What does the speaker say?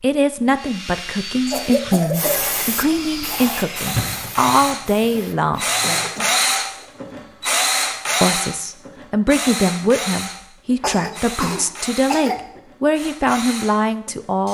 It is nothing but cooking and cleaning and cooking all day long. Horses, and bringing them with him, he tracked the prince to the lake, where he found him lying to all